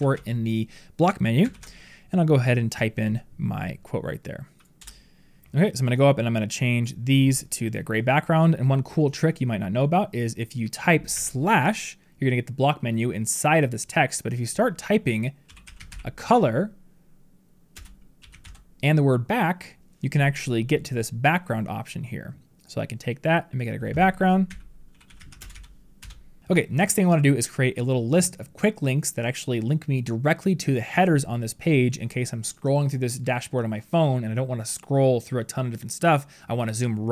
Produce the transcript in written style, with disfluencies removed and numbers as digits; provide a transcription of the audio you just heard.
export in the block menu, and I'll go ahead and type in my quote right there. Okay, so I'm gonna go up and I'm gonna change these to the gray background. And one cool trick you might not know about is if you type /, you're gonna get the block menu inside of this text. But if you start typing a color and the word back, you can actually get to this background option here. So I can take that and make it a gray background. Okay, next thing I wanna do is create a little list of quick links that actually link me directly to the headers on this page in case I'm scrolling through this dashboard on my phone and I don't wanna scroll through a ton of different stuff. I wanna zoom right